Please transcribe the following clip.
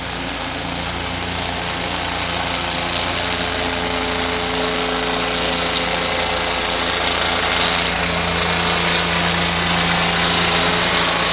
(no speech)